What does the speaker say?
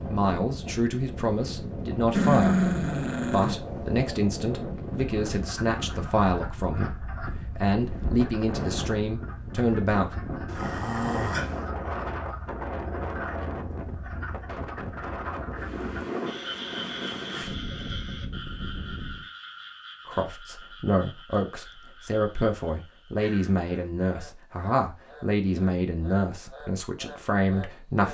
Miles, true to his promise, did not fire, but the next instant Vickers had snatched the firelock from him, and, leaping into the stream, turned about. Crofts, no, Oakes, Sarah Purfoy, lady's maid and nurse. Ha! Lady's maid and nurse, in a switchet framed, nuff